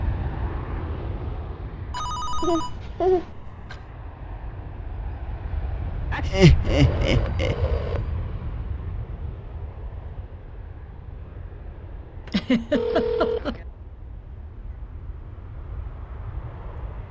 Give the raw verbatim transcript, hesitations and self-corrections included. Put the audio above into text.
(no speech)